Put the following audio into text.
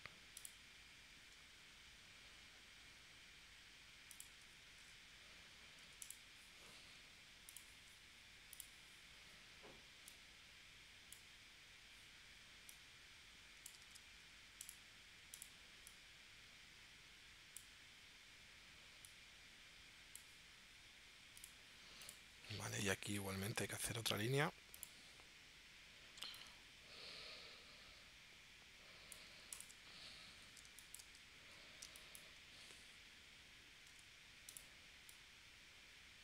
Vale, y aquí igualmente hay que hacer otra línea.